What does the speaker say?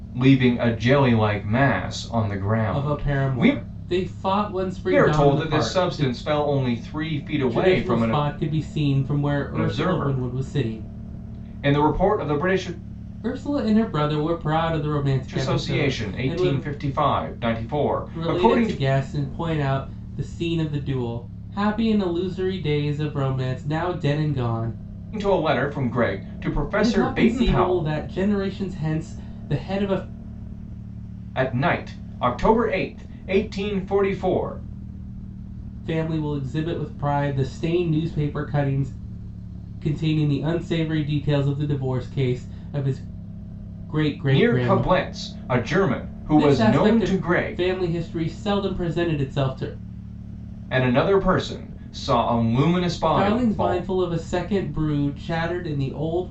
leaving a jelly-like mass on the ground. Of a paramour. They fought one spring. We are told that this substance fell only 3 feet away from an spot could be seen from where Ursula Winwood was sitting. In the report of the British Ursula and her brother were proud of the romantic Association, 1855-94. According to guests and point out the scene of the duel. Happy and illusory days of romance, now dead and gone. To a letter from Greg to Professor Baden-Powell that generations hence the head of a... At night, October 8th, 1844. Family will exhibit with pride the stained newspaper cuttings containing the unsavory details of the divorce case of his great-great-grandmother. Near Koblenz, a German who was known to Greg. Family history seldom presented itself to... And another person saw a luminous body. Darling's mindful of a second brood shattered in the old